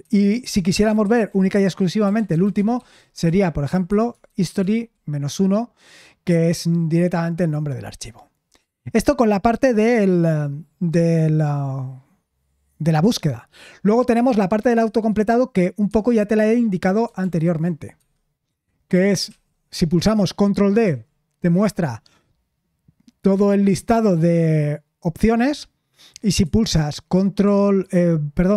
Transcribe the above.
Y si quisiéramos ver única y exclusivamente el último, sería, por ejemplo, history-1, que es directamente el nombre del archivo. Esto con la parte de la búsqueda. Luego tenemos la parte del autocompletado, que un poco ya te la he indicado anteriormente, que es, si pulsamos Control D, te muestra todo el listado de opciones, y si pulsas